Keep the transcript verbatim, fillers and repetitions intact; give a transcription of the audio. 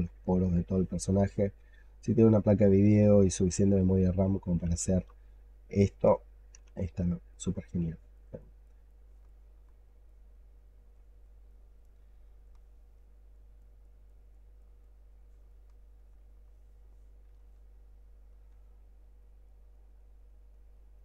poros de todo el personaje. Si tiene una placa de video y suficiente memoria RAM como para hacer esto, está súper genial.